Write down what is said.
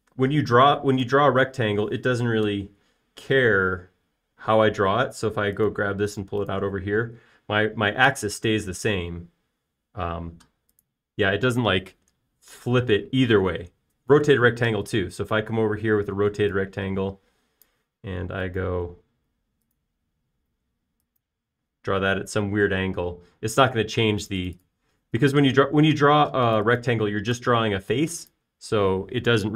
when you draw a rectangle, it doesn't really care how I draw it. So if I go grab this and pull it out over here, my axis stays the same. Yeah, it doesn't like flip it either way. Rotated rectangle too. So if I come over here with a rotated rectangle and I go draw that at some weird angle, it's not going to change the, because when you draw a rectangle, you're just drawing a face, so it doesn't